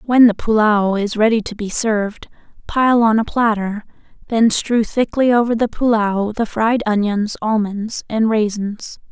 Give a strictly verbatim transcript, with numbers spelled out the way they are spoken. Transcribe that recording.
When the pulao is ready to be served, pile on a platter, then strew thickly over the pulao the fried onions, almonds, and raisins.